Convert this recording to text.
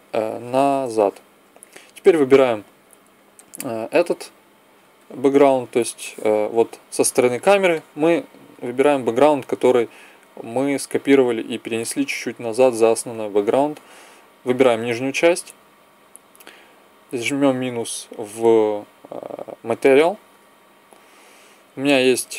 назад. Теперь выбираем этот бэкграунд, то есть вот со стороны камеры мы выбираем бэкграунд, который мы скопировали и перенесли чуть-чуть назад за основной бэкграунд. Выбираем нижнюю часть, жмем минус в Material. У меня есть